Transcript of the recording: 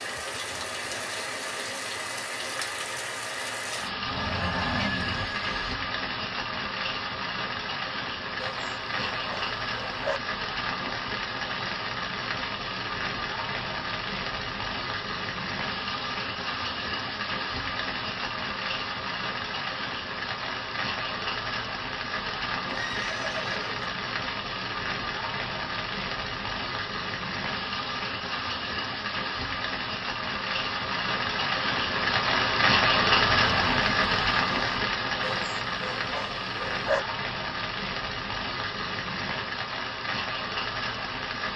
(no speech)